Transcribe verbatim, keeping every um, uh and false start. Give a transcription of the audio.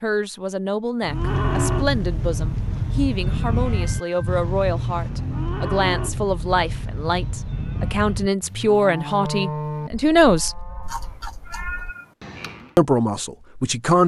Hers was a noble neck, a splendid bosom, heaving harmoniously over a royal heart, a glance full of life and light, a countenance pure and haughty, and who knows? Temporal muscle, which he con